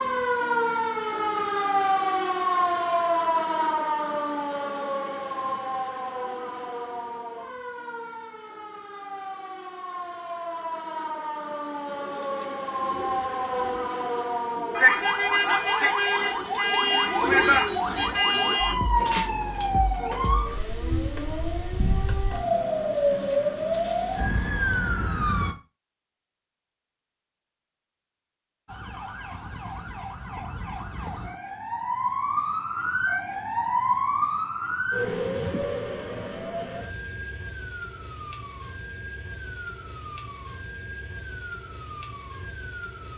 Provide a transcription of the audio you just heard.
(no speech)